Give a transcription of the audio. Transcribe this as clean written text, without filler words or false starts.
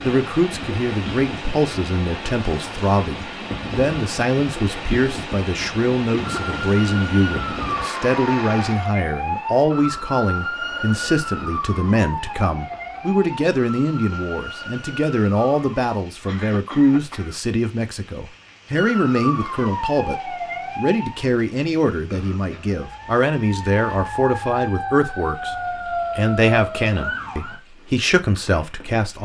The recruits could hear the great pulses in their temples throbbing. Then the silence was pierced by the shrill notes of a brazen bugle, steadily rising higher and always calling insistently to the men to come. We were together in the Indian Wars, and together in all the battles from Veracruz to the City of Mexico. Harry remained with Colonel Talbot, ready to carry any order that he might give. Our enemies there are fortified with earthworks, and they have cannon. He shook himself to cast